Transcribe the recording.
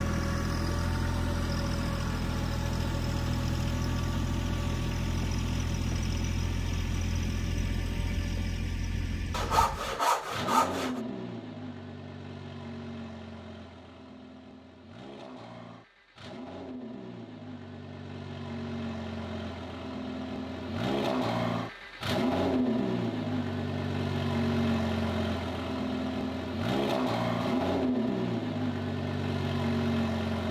(no speech)